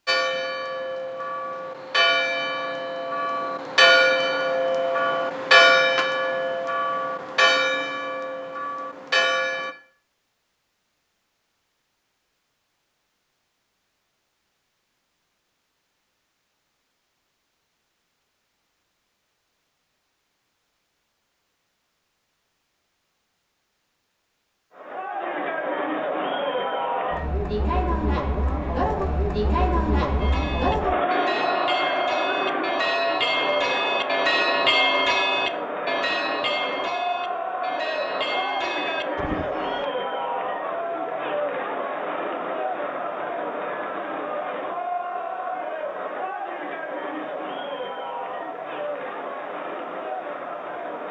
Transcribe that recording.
(no speech)